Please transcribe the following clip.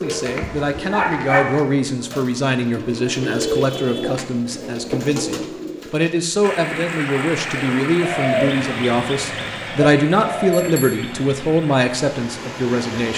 say that I cannot regard your reasons for resigning your position as Collector of Customs as convincing, but it is so evidently your wish to be relieved from the duties of the office that I do not feel at liberty to withhold my acceptance of your resignation.